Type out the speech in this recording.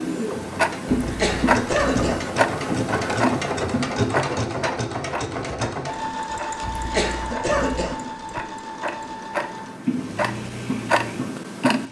(no speech)